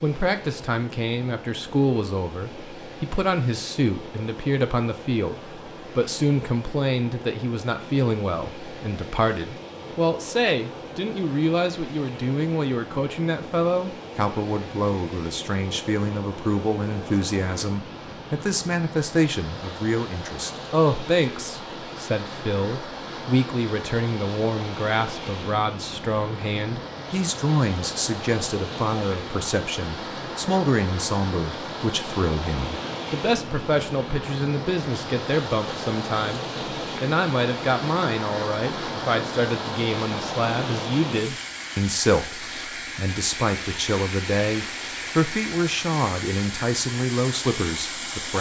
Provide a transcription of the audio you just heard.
When practice time came after school was over, he put on his suit and appeared upon the field, but soon complained that he was not feeling well, and departed. "Well, say, didn't you realize what you were doing while you were coaching that fellow?" Cowperwood glowed with a strange feeling of approval and enthusiasm at this manifestation of real interest. "Oh, thanks," said Phil, weakly returning the warm grasp of Rod's strong hand. These drawings suggested a fire of perception, smoldering and somber, which thrilled him. "The best professional pitchers in the business get their bumps sometime, and I might have got mine all right if I'd started the game on the slab as you did." In silk, and despite the chill of the day, her feet were shod in enticingly low slippers with